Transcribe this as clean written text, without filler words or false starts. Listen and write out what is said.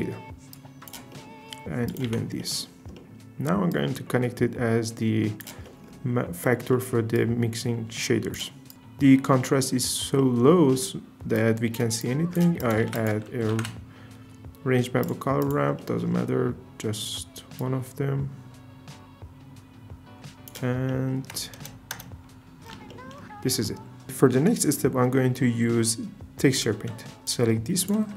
here, and even this. Now I'm going to connect it as the factor for the mixing shaders. The contrast is so low that we can't see anything. I add a range map or color ramp, doesn't matter, just one of them. And this is it. For the next step, I'm going to use texture paint. Select this one